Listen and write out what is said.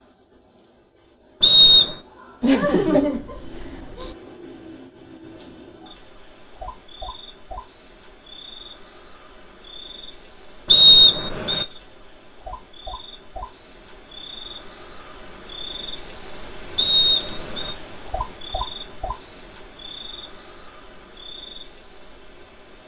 (no speech)